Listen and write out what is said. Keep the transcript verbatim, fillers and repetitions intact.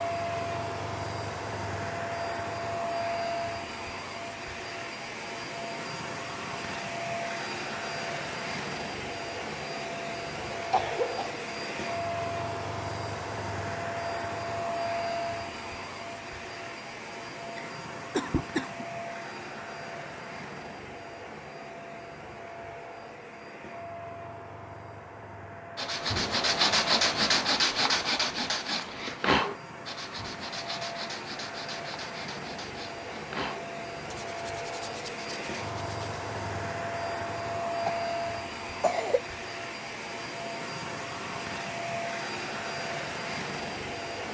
(no speech)